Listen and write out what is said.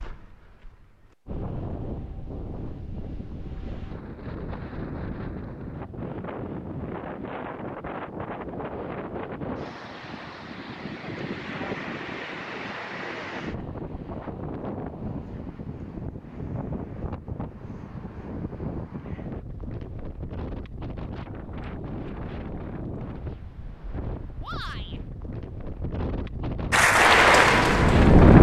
(no speech)